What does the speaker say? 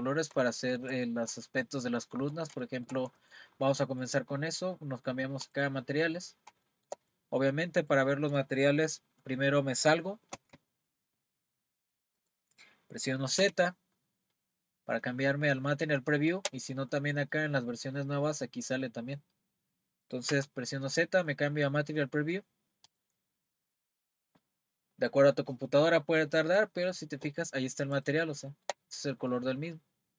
colores para hacer los aspectos de las columnas. Por ejemplo, vamos a comenzar con eso. Nos cambiamos acá a materiales. Obviamente, para ver los materiales, primero me salgo, presiono Z para cambiarme al Material Preview, y si no, también acá en las versiones nuevas aquí sale también. Entonces presiono Z, me cambio a Material Preview. De acuerdo a tu computadora puede tardar, pero si te fijas, ahí está el material, o sea, este es el color del mismo.